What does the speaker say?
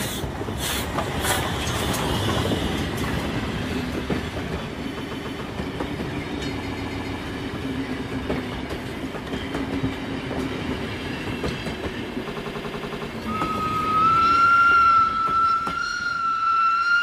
(no speech)